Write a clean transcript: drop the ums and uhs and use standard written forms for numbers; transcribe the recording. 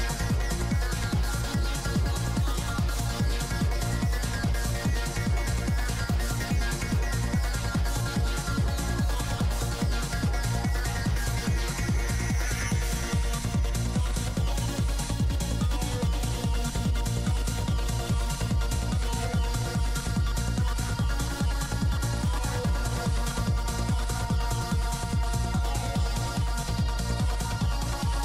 (no speech)